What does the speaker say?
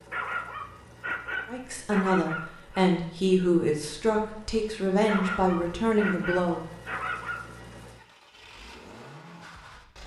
strikes another, and he who is struck takes revenge by returning the blow.